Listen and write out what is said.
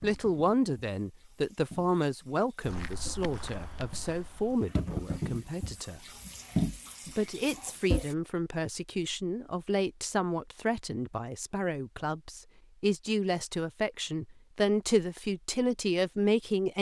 Little wonder then that the farmers welcomed the slaughter of so formidable a competitor. But its freedom from persecution, of late somewhat threatened by sparrow clubs, is due less to affection than to the futility of making